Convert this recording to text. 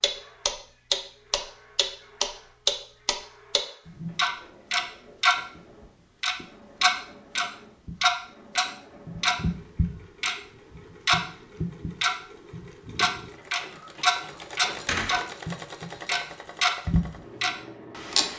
(no speech)